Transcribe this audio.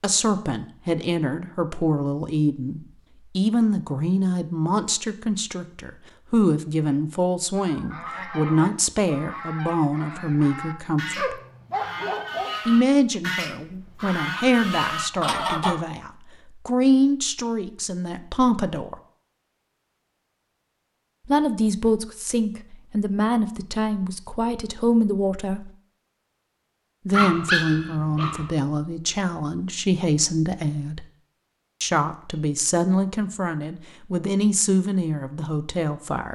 A serpent had entered her poor little Eden. Even the green-eyed monster constrictor, who, if given full swing, would not spare a bone of her meager comfort. Imagine her when her hair dye started to give out, green streaks in that pompadour. None of these boats could sink, and the man of the time was quite at home in the water. Then, feeling her own fidelity challenged, she hastened to add, shocked to be suddenly confronted with any souvenir of the hotel fire